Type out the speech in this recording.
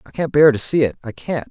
I can't bear to see it. I can't.